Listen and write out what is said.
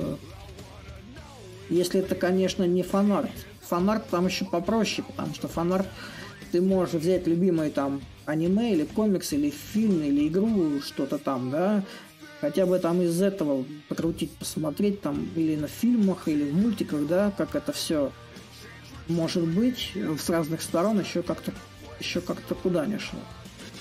Если это, конечно, не фанарт. Фанарт там еще попроще, потому что фанарт ты можешь взять любимое там аниме, или комикс, или фильм, или игру, что-то там, да, хотя бы там из этого покрутить, посмотреть там, или на фильмах, или в мультиках, да, как это все может быть с разных сторон, еще как-то куда ни шло.